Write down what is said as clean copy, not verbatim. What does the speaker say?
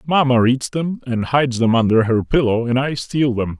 Mama reads them and hides them under her pillow, and I steal them.